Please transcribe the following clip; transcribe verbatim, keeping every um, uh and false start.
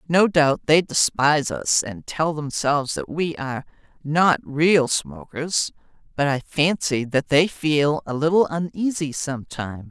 No doubt they despise us and tell themselves that we are not real smokers, but I fancy that they feel a little uneasy sometimes.